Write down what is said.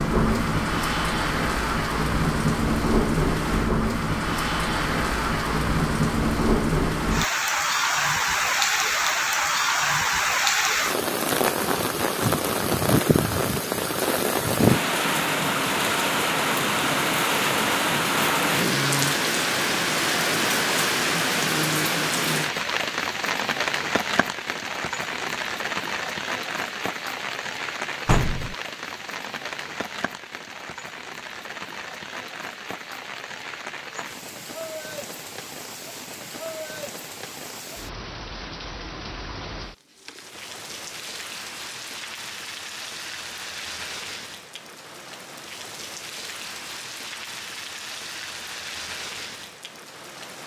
(no speech)